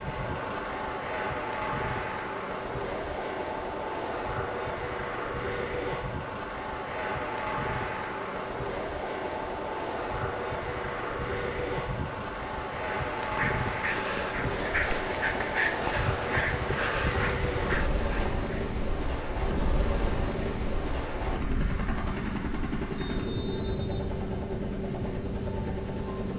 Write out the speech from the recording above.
(no speech)